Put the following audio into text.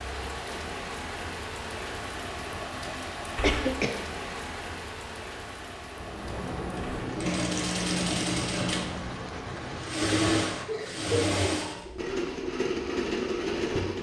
(no speech)